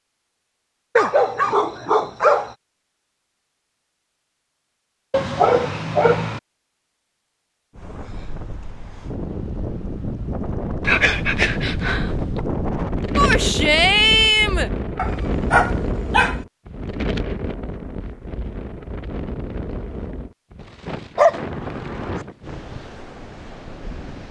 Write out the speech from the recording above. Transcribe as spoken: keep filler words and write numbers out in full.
For shame!